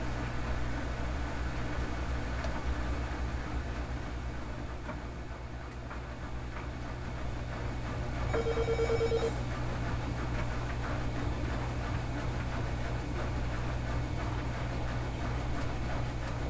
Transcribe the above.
(no speech)